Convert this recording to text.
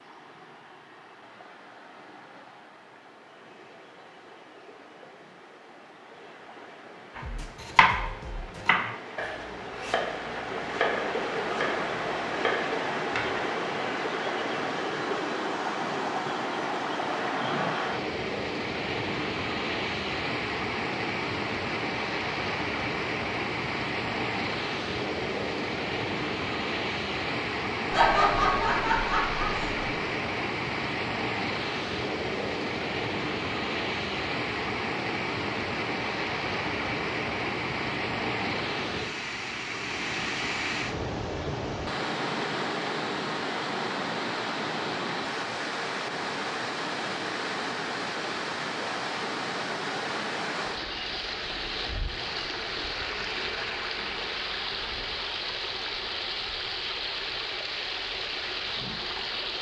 (no speech)